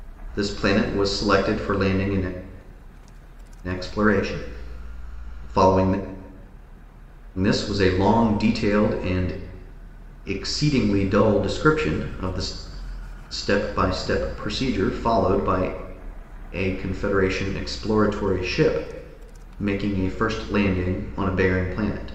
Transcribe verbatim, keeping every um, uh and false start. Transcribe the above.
This planet was selected for landing and exploration. Following this was a long, detailed, and exceedingly dull description of the step-by-step procedure followed by a Confederation exploratory ship making a first landing on a barren planet.